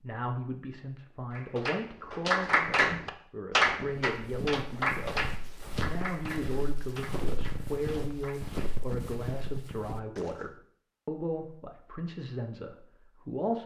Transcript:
Now he would be sent to find a white cloth or a spray of yellow Guido. Now he was ordered to look for a square wheel or a glass of dry water. Oboe by Princess Zenza, who also